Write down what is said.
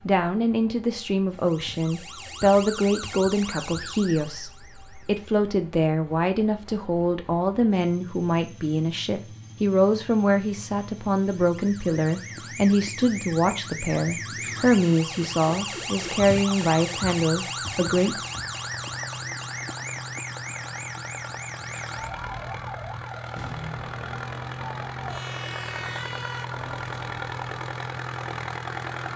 Down and into the stream of ocean fell the great golden cup of Helios. It floated there wide enough to hold all the men who might be in a ship. He rose from where he sat upon the broken pillar, and he stood to watch the pair. Hermes, he saw, was carrying by its handle a great